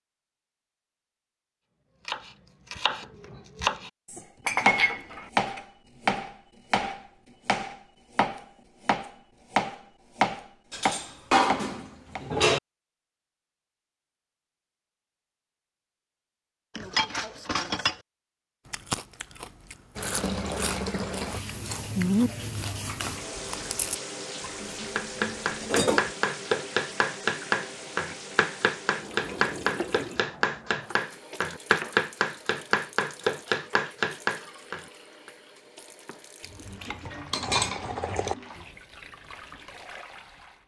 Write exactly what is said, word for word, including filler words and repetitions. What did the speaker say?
Hmm.